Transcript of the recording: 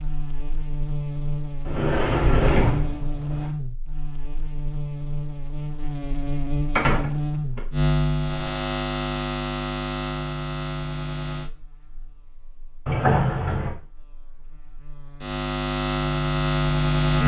(no speech)